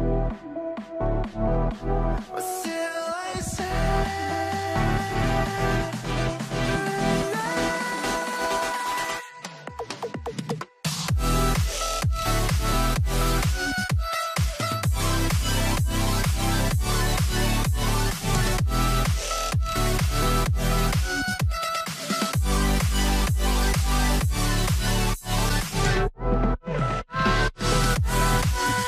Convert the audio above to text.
But still I say,